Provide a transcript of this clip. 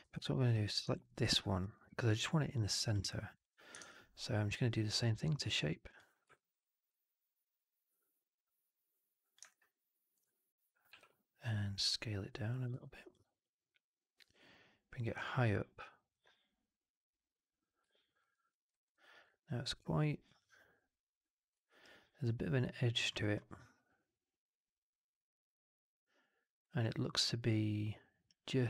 That's what I'm going to do, select this one, because I just want it in the center. So I'm just going to do the same thing to shape. And scale it down a little bit. Bring it high up. Now it's quite, there's a bit of an edge to it. And it looks to be just